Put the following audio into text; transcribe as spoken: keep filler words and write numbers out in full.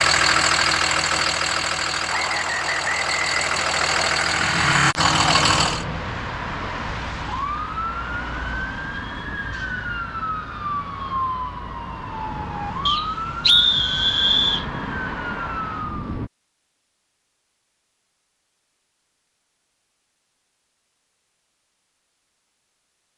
(no speech)